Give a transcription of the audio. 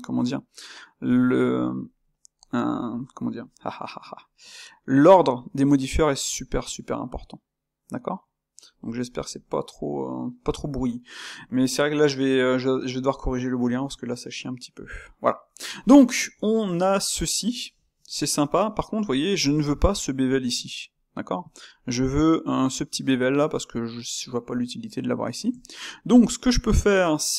comment dire, l'ordre des modifieurs est super important, d'accord? Donc j'espère que c'est pas trop brouillé. Mais c'est vrai que là je vais devoir corriger le booléen parce que là ça chie un petit peu. Voilà. Donc on a ceci, c'est sympa. Par contre, vous voyez, je ne veux pas ce bevel ici. D'accord? Je veux ce petit bevel là parce que je vois pas l'utilité de l'avoir ici. Donc ce que je peux faire,